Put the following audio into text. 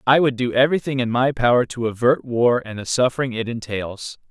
I would do everything in my power to avert war and the suffering it entails.